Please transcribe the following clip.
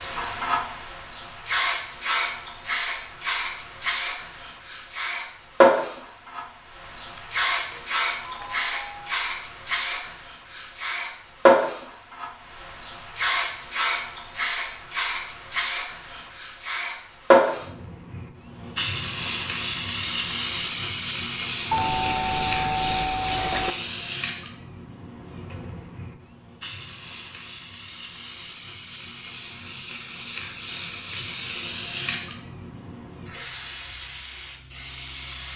(no speech)